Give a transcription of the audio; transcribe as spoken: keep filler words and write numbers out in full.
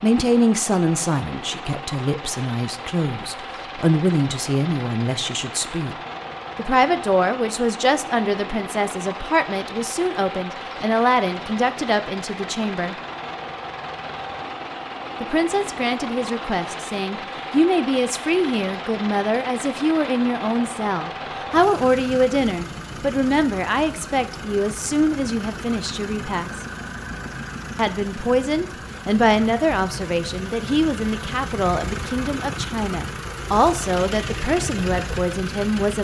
Maintaining sullen silence, she kept her lips and eyes closed, unwilling to see anyone lest she should speak. The private door, which was just under the princess's apartment, was soon opened, and Aladdin conducted up into the chamber. The princess granted his request, saying, "You may be as free here, good mother, as if you were in your own cell. I will order you a dinner, but remember, I expect you as soon as you have finished your repast." Had been poisoned, and by another observation that he was in the capital of the kingdom of China. Also that the person who had poisoned him was a